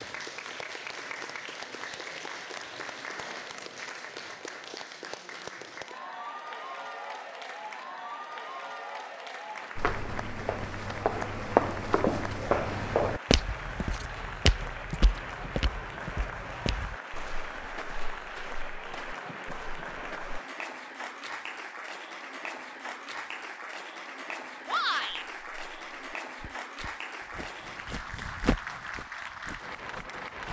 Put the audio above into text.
Why?